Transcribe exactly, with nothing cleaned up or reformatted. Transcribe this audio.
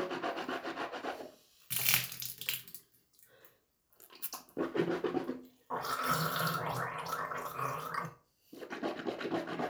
(no speech)